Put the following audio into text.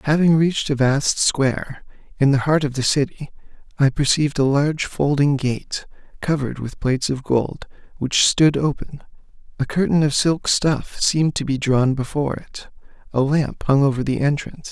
Having reached a vast square, in the heart of the city, I perceived a large folding gate, covered with plates of gold, which stood open. A curtain of silk stuff seemed to be drawn before it. A lamp hung over the entrance,